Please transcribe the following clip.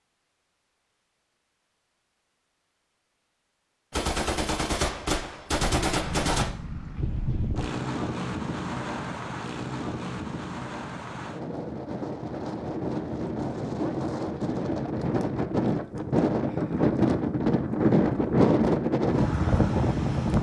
(no speech)